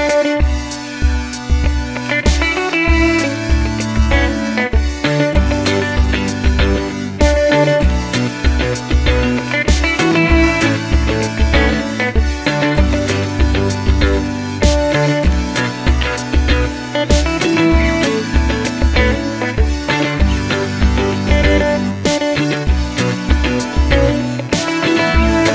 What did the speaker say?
(no speech)